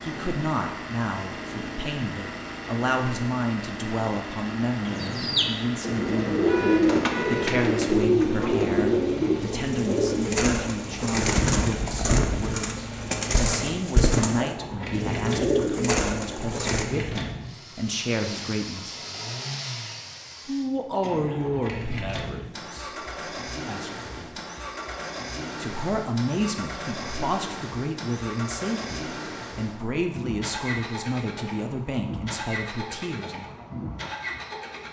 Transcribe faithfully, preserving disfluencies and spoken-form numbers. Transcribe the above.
He could not, now, for the pain of it, allow his mind to dwell upon the memory of it, the winsome beauty of her, the careless wave of her hair, the tenderness and virginal charm of her looks and words. The scene was the night when he had asked her to come up on his pedestal with him and share his greatness. "Who are your parents?" asked he. To her amazement, he crossed the great river in safety, and bravely escorted his mother to the other bank in spite of her tears and all.